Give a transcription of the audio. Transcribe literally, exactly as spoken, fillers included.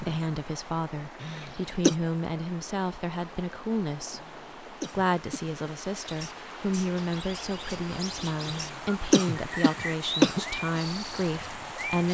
the hand of his father, between whom and himself there had been a coolness; glad to see his little sister, whom he remembered so pretty and smiling, and pained at the alteration which time, grief, and the